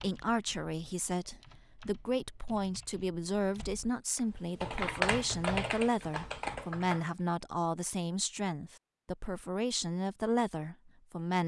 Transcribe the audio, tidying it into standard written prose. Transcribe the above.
In archery, he said, the great point to be observed is not simply the perforation of the leather, for men have not all the same strength. The perforation of the leather, for men